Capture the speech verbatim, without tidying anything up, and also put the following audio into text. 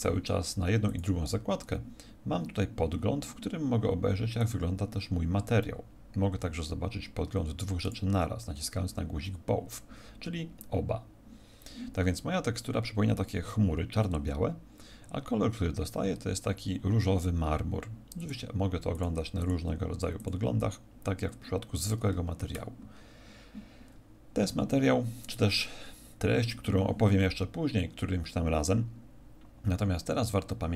cały czas na jedną i drugą zakładkę, mam tutaj podgląd, w którym mogę obejrzeć, jak wygląda też mój materiał. Mogę także zobaczyć podgląd dwóch rzeczy naraz, naciskając na guzik Both, czyli oba. Tak więc moja tekstura przypomina takie chmury czarno-białe, a kolor, który dostaję, to jest taki różowy marmur. Oczywiście mogę to oglądać na różnego rodzaju podglądach, tak jak w przypadku zwykłego materiału. To jest materiał, czy też treść, którą opowiem jeszcze później, którymś tam razem. Natomiast teraz warto pamiętać,